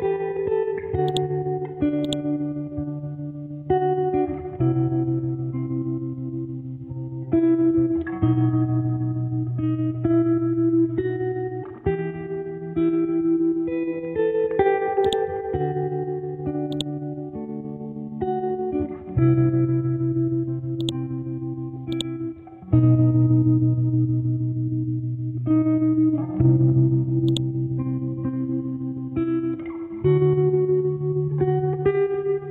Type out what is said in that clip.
(no speech)